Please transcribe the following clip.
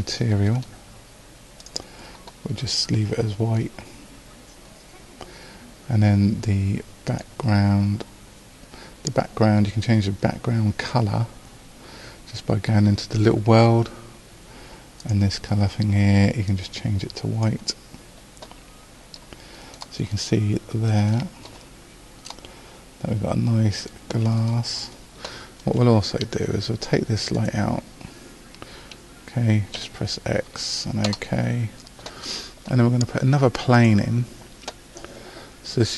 material. We'll just leave it as white, and then the background you can change the background colour just by going into the little world, and this colour thing here you can just change it to white, so you can see there that we've got a nice glass. What we'll also do is we'll take this light out, okay, just press X and OK, and then we're going to put another plane in. So this